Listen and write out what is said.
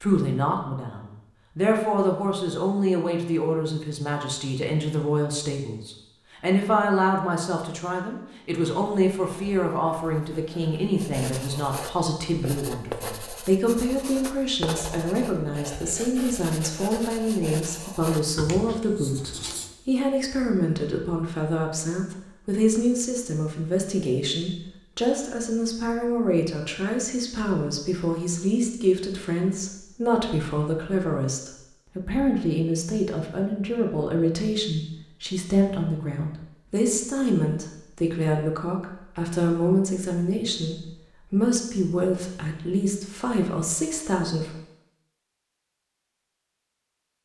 Truly not, madame. Therefore the horses only await the orders of His Majesty to enter the royal stables. And if I allowed myself to try them, it was only for fear of offering to the king anything that was not positively wonderful. They compared the impressions and recognized the same designs formed by the nails upon the sole of the boot. He had experimented upon Father Absinthe with his new system of investigation, just as an aspiring orator tries his powers before his least gifted friends, not before the cleverest. Apparently in a state of unendurable irritation, she stamped on the ground. "This diamond," declared Lecoq, after a moment's examination, "must be worth at least 5,000 or 6,000